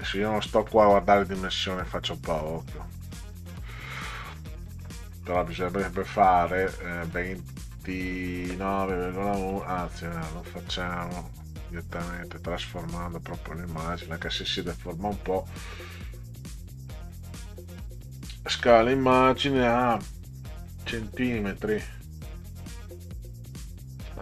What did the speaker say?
Adesso io non sto qua a guardare dimensione faccia un po', occhio. Però bisognerebbe fare 29,1, anzi lo facciamo direttamente trasformando proprio l'immagine, anche se si deforma un po'. Scala immagine a centimetri,